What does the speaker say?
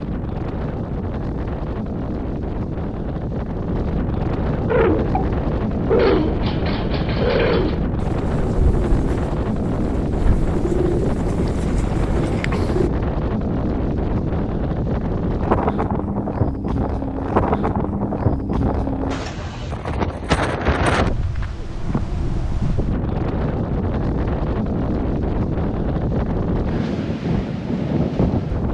(no speech)